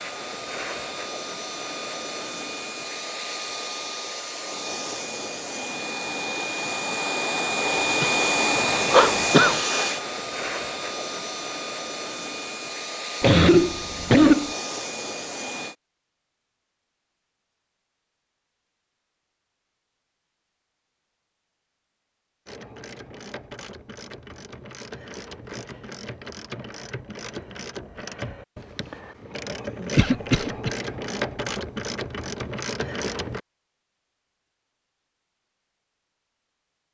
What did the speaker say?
(no speech)